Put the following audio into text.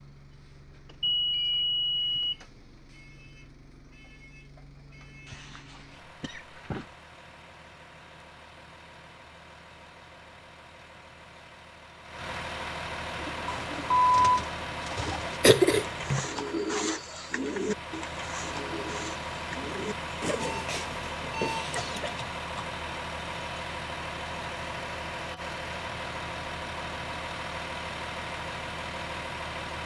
(no speech)